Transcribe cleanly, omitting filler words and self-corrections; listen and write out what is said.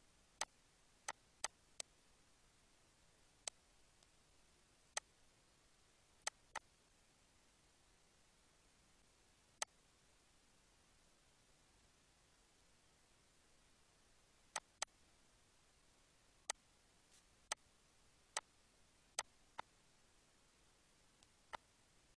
(no speech)